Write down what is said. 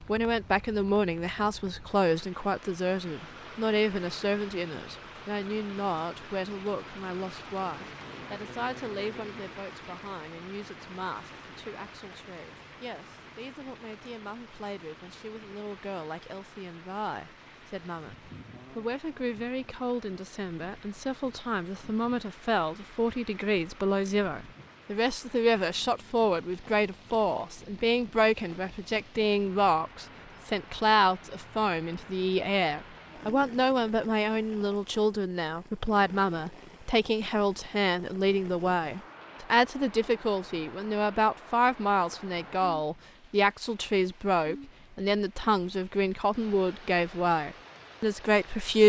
When he went back in the morning the house was closed and quite deserted, not even a servant in it, and I knew not where to look for my lost wife. They decided to leave one of their boats behind and use its mast for 2 axle trees. Yes, these are what my dear mother played with when she was a little girl like Elsie and Vi, said Mamma. The weather grew very cold in December, and several times the thermometer fell to 40 degrees below zero. The rest of the river shot forward with greater force, and being broken by projecting rocks, sent clouds of foam into the air. "I want no one but my own little children now," replied Mamma, taking Harold's hand and leading the way. To add to the difficulty, when they were about 5 miles from their goal, the axle trees broke, and then the tongues of green cottonwood gave way. There's great profusion